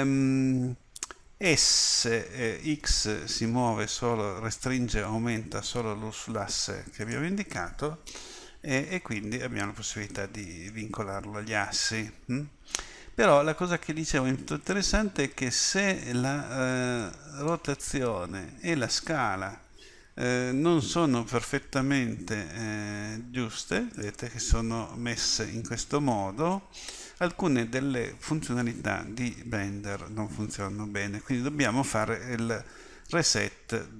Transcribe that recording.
X si muove solo, restringe, aumenta solo sull'asse che abbiamo indicato, e quindi abbiamo la possibilità di vincolarlo agli assi. Però la cosa che dicevo interessante è che se la rotazione e la scala non sono perfettamente giuste, vedete che sono messe in questo modo, alcune delle funzionalità di Blender non funzionano bene, quindi dobbiamo fare il reset